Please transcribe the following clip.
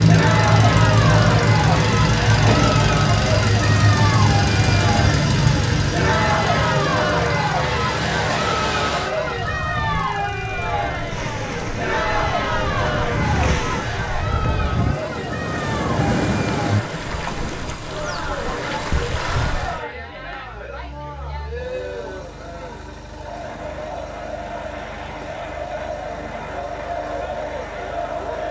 (no speech)